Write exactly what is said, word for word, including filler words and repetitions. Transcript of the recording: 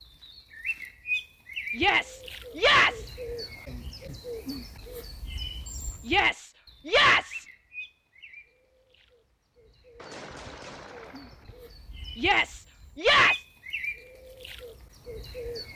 Yes! Yes! Yes! Yes! Yes! Yes!